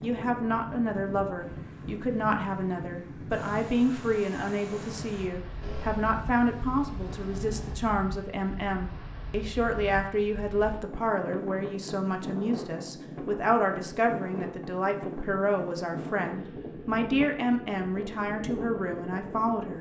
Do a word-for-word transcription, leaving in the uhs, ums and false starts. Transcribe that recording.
You have not another lover. You could not have another. But I, being free and unable to see you, have not found it possible to resist the charms of M M Shortly after you had left the parlour where you so much amused us, without our discovering that the delightful Pierrot was our friend, my dear M M retired to her room, and I followed her.